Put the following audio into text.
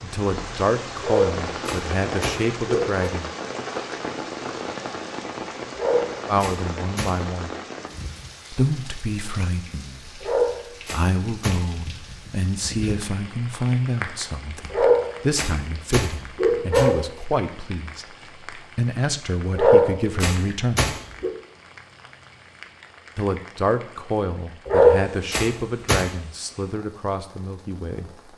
till a dark coil that had the shape of a dragon devoured them one by one. Don't be frightened. I will go and see if I can find out something. This time it fitted him, and he was quite pleased, and asked her what he could give her in return. Till a dark coil that had the shape of a dragon slithered across the Milky Way